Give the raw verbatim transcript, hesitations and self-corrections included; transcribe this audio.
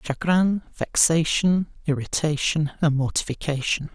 chagrin, vexation, irritation and mortification.